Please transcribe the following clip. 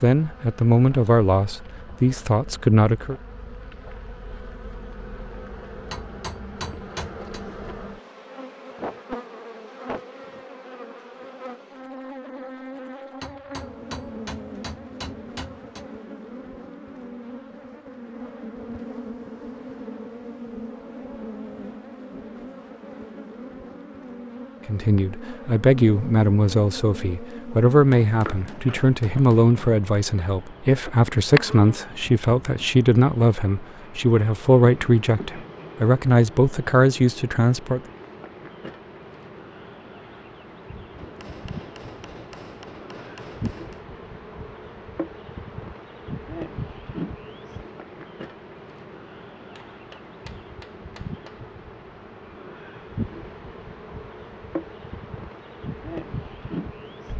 Then, at the moment of our loss, these thoughts could not occur. Continued, I beg you, Mademoiselle Sophie, whatever may happen, to turn to him alone for advice and help. If, after 6 months, she felt that she did not love him, she would have full right to reject him. I recognize both the cars used to transport